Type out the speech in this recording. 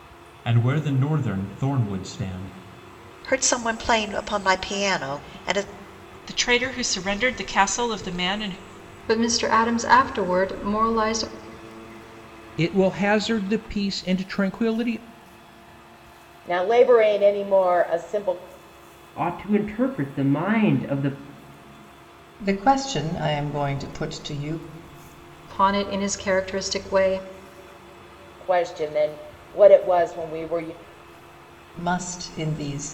And where the northern thornwoods stand. Heard someone playing upon my piano, and the traitor who surrendered the castle of the man But Mr. Adams afterward moralized. It will hazard the peace and tranquility. Now labor ain't any more a simple. Ought to interpret the mind of the. The question I am going to put to you. Upon it in his characteristic way. Question then what it was when we were. Must in these